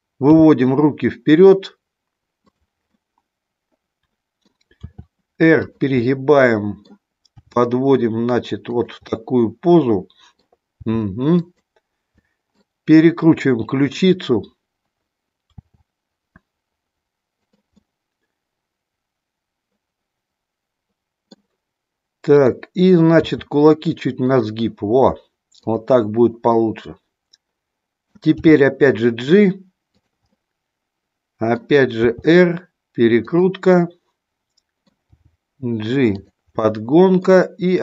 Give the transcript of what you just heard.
Выводим руки вперед. R перегибаем, подводим, значит, вот в такую позу. Угу. Перекручиваем ключицу. Так, и, значит, кулаки чуть на сгиб. Во, вот так будет получше. Теперь опять же G. Опять же R. Перекрутка. G. Подгонка. И